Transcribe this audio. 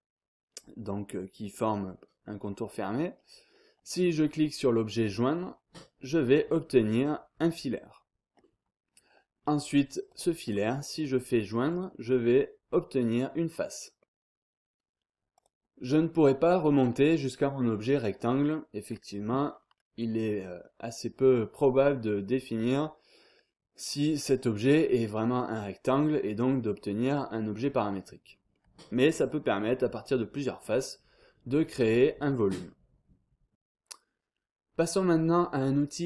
donc qui forme un contour fermé. Si je clique sur l'objet joindre, je vais obtenir un filaire. Ensuite, ce filaire, si je fais joindre, je vais obtenir une face. Je ne pourrai pas remonter jusqu'à mon objet rectangle. Effectivement, il est assez peu probable de définir si cet objet est vraiment un rectangle et donc d'obtenir un objet paramétrique. Mais ça peut permettre, à partir de plusieurs faces, de créer un volume. Passons maintenant à un outil